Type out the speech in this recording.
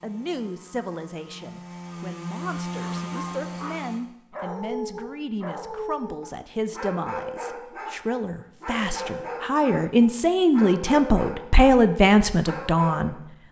a new civilization, when monsters usurp men and men's greediness crumbles at his demise. Shriller, faster, higher, insanely tempoed, pale advancement of dawn.